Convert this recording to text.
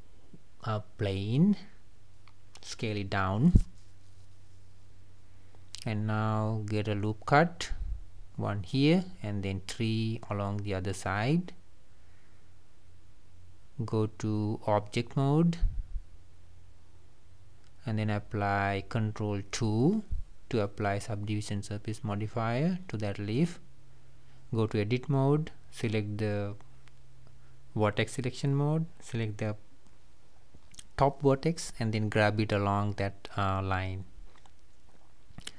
plane, scale it down, and now get a loop cut, one here and then 3 along the other side. Go to object mode and then apply Ctrl 2 to apply subdivision surface modifier to that leaf. Go to edit mode, select the vertex selection mode, select the top vertex and then grab it along that line.